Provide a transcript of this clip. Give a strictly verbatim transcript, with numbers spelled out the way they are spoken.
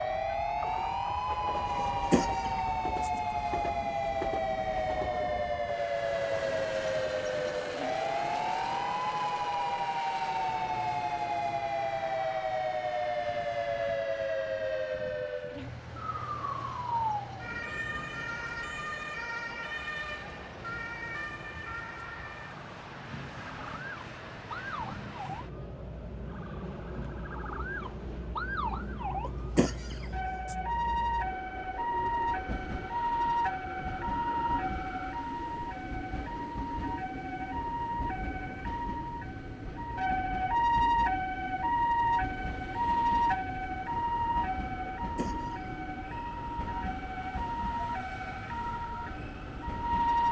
(no speech)